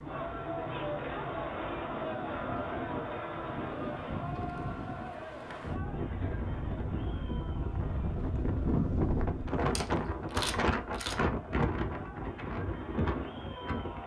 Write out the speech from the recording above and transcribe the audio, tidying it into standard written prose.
(no speech)